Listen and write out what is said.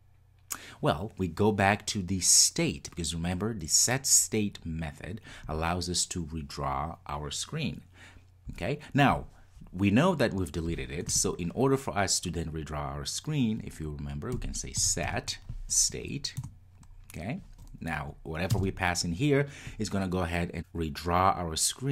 Well, we go back to the state, because remember, the set state method allows us to redraw our screen. Okay, now we know that we've deleted it, so in order for us to then redraw our screen, if you remember, we can say set state. Okay, now whatever we pass in here is going to go ahead and redraw our screen.